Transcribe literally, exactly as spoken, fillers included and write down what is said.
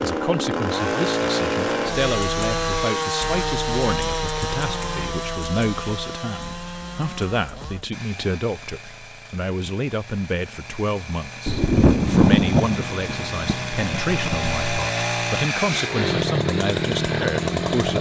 As a consequence of this decision, Stella was left without the slightest warning of a catastrophe which was now close at hand. After that they took me to a doctor, and I was laid up in bed for twelve months, for many wonderful exercises of penetration on my part, but in consequence of something I have just heard in the course of